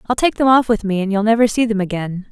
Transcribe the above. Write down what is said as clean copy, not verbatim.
I'll take them off with me and you'll never see them again.